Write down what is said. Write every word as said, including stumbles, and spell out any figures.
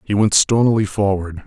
He went stonily forward,